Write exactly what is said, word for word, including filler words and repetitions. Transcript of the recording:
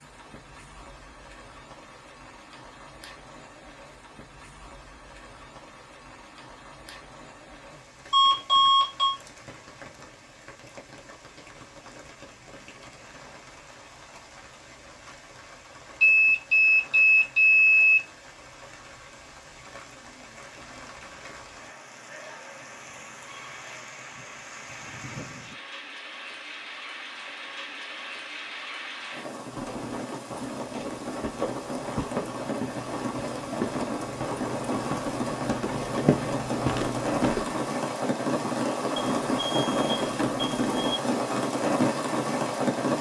(no speech)